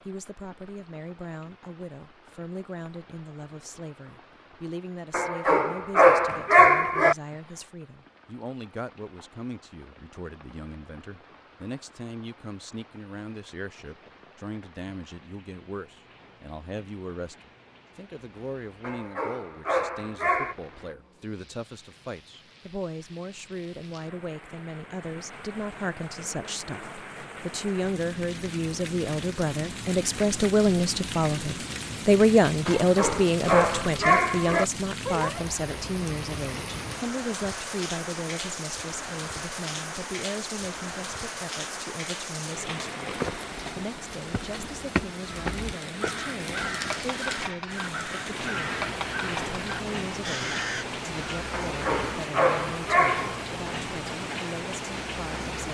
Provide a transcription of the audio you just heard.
He was the property of Mary Brown, a widow, firmly grounded in the love of slavery, believing that a slave had no business to get tired or desire his freedom. You only got what was coming to you, retorted the young inventor. The next time you come sneaking around this airship, trying to damage it, you'll get worse, and I'll have you arrested. Think of the glory of winning a goal which sustains a football player through the toughest of fights. The boys, more shrewd and wide awake than many others, did not hearken to such stuff. The two younger heard the views of the elder brother and expressed a willingness to follow him. They were young, the eldest being about 20, the youngest not far from 17 years of age. Henry was left free by the will of his mistress, Elizabeth Mann, but the heirs were making desperate efforts to overturn this instrument. The next day, just as the king was riding away in his chariot, David appeared in the mouth of the field. He was 24 years of age, and the jet glowed that a young return, about 20, the youngest not far from 17.